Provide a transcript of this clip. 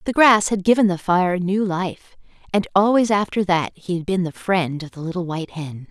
The grass had given the fire new life, and always after that he had been the friend of the little white hen.